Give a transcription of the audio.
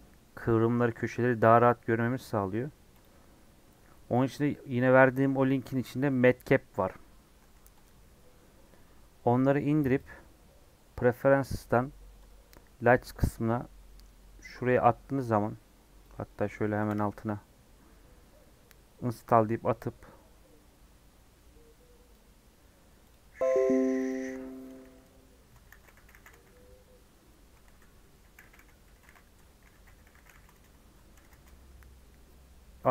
kıvrımları, köşeleri daha rahat görmemizi sağlıyor. Onun için de yine verdiğim o linkin içinde Matcap var. Onları indirip Preferences'tan Lights kısmına şuraya attığınız zaman, hatta şöyle hemen altına install deyip atıp